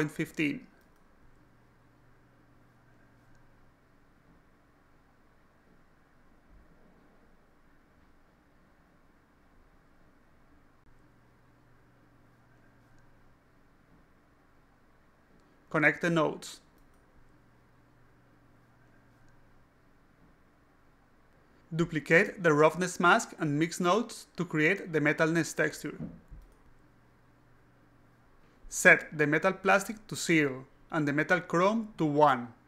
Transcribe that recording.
15. Connect the nodes. Duplicate the roughness mask and mix nodes to create the metalness texture. Set the metal plastic to 0 and the metal chrome to 1